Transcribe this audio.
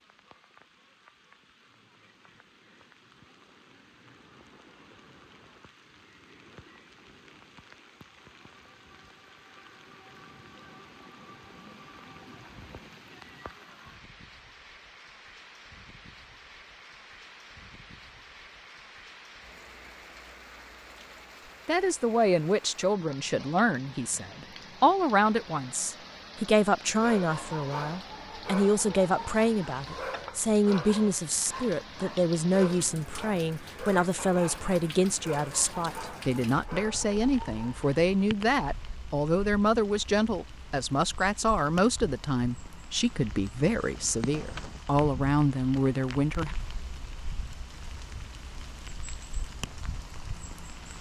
That is the way in which children should learn, he said, all around at once. He gave up trying after a while, and he also gave up praying about it, saying in bitterness of spirit that there was no use in praying when other fellows prayed against you out of spite. They did not dare say anything, for they knew that, although their mother was gentle, as muskrats are most of the time, she could be very severe. All around them were their winter